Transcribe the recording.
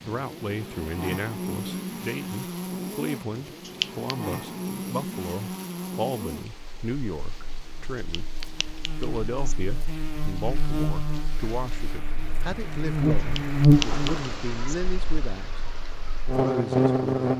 The route lay through Indianapolis, Dayton, Cleveland, Columbus, Buffalo, Albany, New York, Trenton, Philadelphia, and Baltimore to Washington. Had it lived long, it would have been lilies without, roses within.